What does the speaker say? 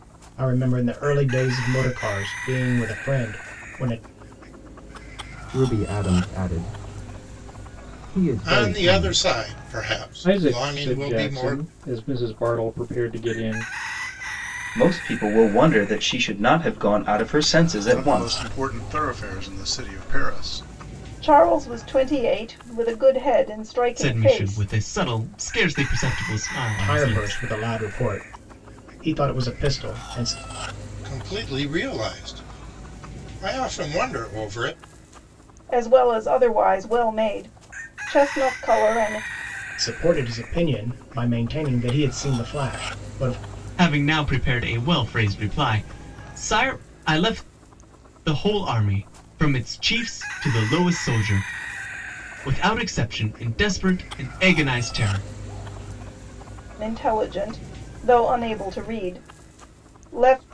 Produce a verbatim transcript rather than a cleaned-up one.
I remember in the early days of motor cars, being with a friend, when it... Ruby Adams added. He is on the other side, perhaps. Isaac, said will Jackson, be more... as Missus Bartle prepared to get in. Most people will wonder that she should not have gone out of her senses at once. One of the most important thoroughfares in the city of Paris. Charles was twenty-eight, with a good head and striking said face. Said Michaud with a subtle, scarcely perceptible smile. Tire burst with a loud report. He thought it was a pistol, and completely realized. I often wonder over it. As well as otherwise well made. Chestnut color and... supported his opinion by maintaining that he had seen the flash, but... having now prepared a well-phrased reply, Sire, I left the whole army, from its chiefs to the lowest soldier, without exception, in desperate and agonized terror. Intelligent, though unable to read. Left